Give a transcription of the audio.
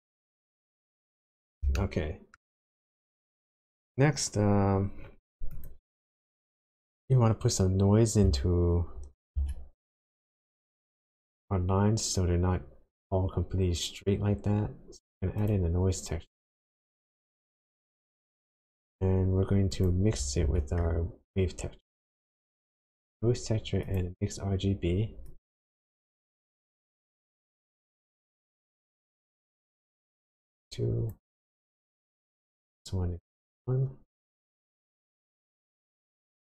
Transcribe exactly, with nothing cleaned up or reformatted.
Okay. Next, um, you want to put some noise into our lines so they're not all completely straight like that. So we're going to add in a noise texture. And we're going to mix it with our wave texture. Noise texture and mix R G B. Two. This one is one.